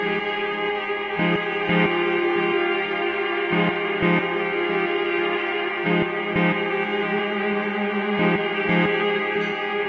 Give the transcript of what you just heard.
(no speech)